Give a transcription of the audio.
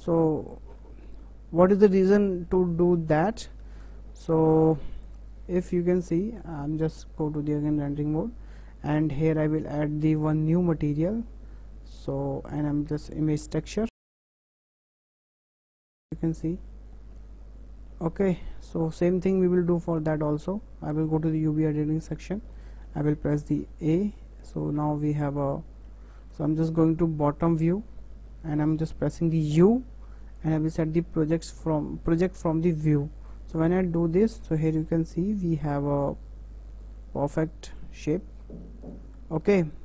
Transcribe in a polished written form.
So what is the reason to do that? So if you can see, just go to the again rendering mode, and here I will add the one new material. So, and I'm just image texture, you can see. Okay, so same thing we will do for that also. I will go to the UV editing section, I will press the A. So now we have a, so I'm just going to bottom view, and I'm just pressing the U, and I will set the project from the view. So when I do this, so here you can see we have a perfect shape. Okay,